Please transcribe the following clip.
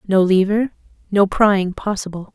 No lever, no prying possible.